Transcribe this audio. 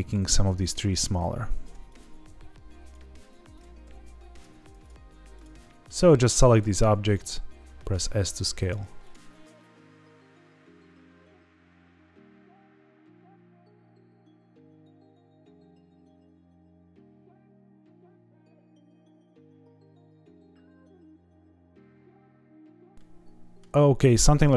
making some of these trees smaller. So just select these objects, press S to scale. Okay, something like